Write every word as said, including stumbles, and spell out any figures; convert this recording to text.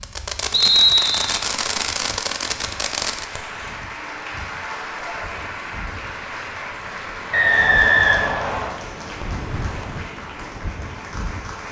(no speech)